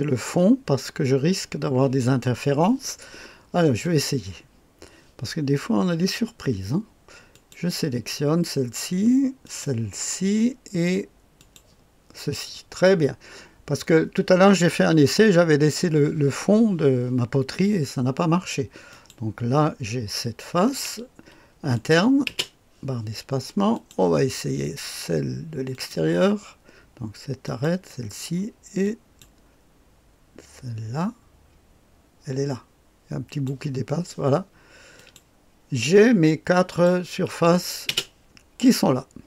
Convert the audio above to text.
le fond parce que je risque d'avoir des interférences. Alors je vais essayer. Parce que des fois on a des surprises. Hein. Je sélectionne celle-ci et ceci. Très bien. Parce que tout à l'heure j'ai fait un essai, j'avais laissé le fond de ma poterie et ça n'a pas marché. Donc là j'ai cette face interne, barre d'espacement. On va essayer celle de l'extérieur. Donc cette arête, celle-ci et celle-là. Elle est là. Il y a un petit bout qui dépasse, voilà. J'ai mes 4 surfaces qui sont là.